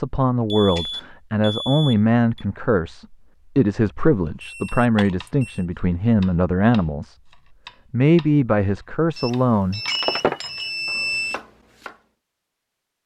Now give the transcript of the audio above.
cursed upon the world, and as only man can curse, it is his privilege, the primary distinction between him and other animals. Maybe by his curse alone